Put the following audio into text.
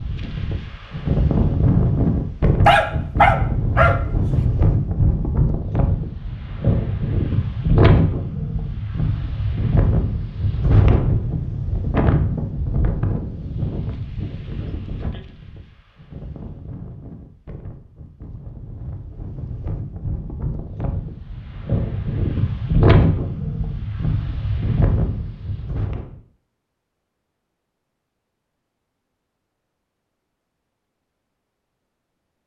(no speech)